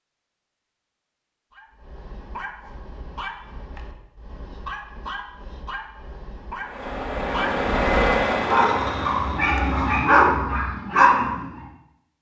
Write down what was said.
(no speech)